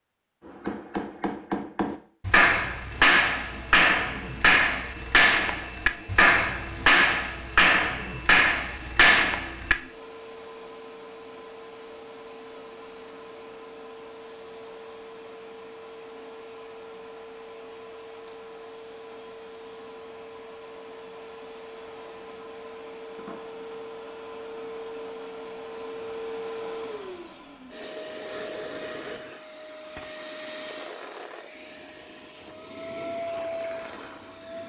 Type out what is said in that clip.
(no speech)